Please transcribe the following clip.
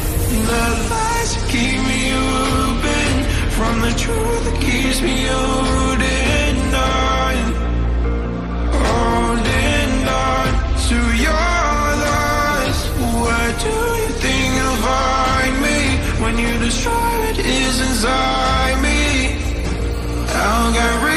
The lies keep me open from the truth that keeps me holding on, to your lies. Where do you think you'll find me when you destroy what is inside me? I'll get